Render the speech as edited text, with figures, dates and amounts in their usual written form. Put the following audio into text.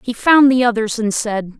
He found the others and said,